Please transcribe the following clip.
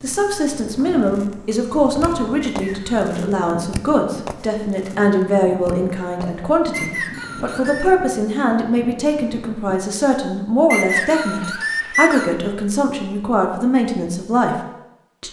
The subsistence minimum is of course not a rigidly determined allowance of goods, definite and invariable in kind and quantity, but for the purpose in hand it may be taken to comprise a certain, more or less definite, aggregate of consumption required for the maintenance of life.